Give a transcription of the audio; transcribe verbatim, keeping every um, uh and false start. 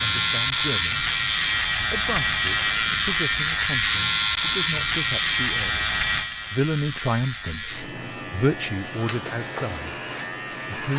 understand German. Advantages: possessing a consonant that does not get up too early. Villainy triumphant. Virtue ordered outside.